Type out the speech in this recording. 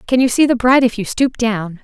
Can you see the bride if you stoop down?